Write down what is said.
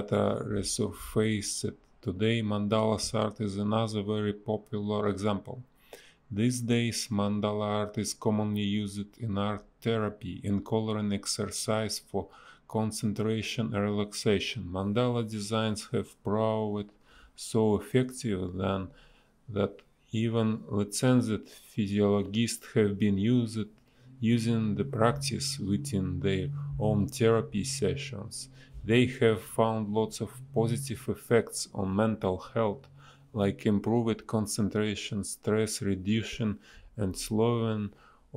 resurfaced today. Mandala art is another very popular example. These days, mandala art is commonly used in art therapy, in coloring exercise for concentration and relaxation. Mandala designs have proved so effective that even licensed physiologists have been using the practice within their own therapy sessions. They have found lots of positive effects on mental health, like improved concentration, stress reduction, and slowing